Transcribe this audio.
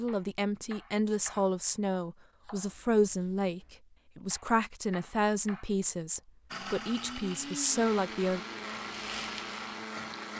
middle of the empty, endless hall of snow was a frozen lake. It was cracked in 1,000 pieces, but each piece was so like the other.